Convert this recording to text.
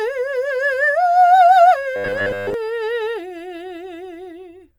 (no speech)